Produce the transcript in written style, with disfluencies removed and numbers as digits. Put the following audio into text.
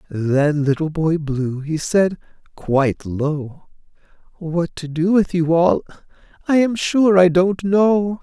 Then Little Boy Blue, he said, quite low, "What to do with you all, I am sure I don't know."